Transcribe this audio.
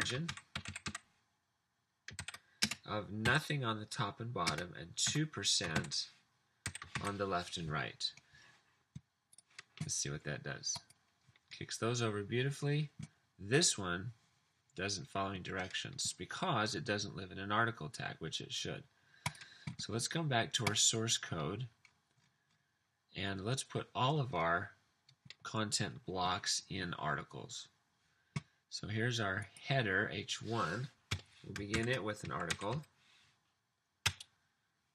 of nothing on the top and bottom and 2% on the left and right. Let's see what that does. Kicks those over beautifully. This one doesn't follow directions because it doesn't live in an article tag, which it should. So let's come back to our source code and let's put all of our content blocks in articles. So here's our header H1. We'll begin it with an article.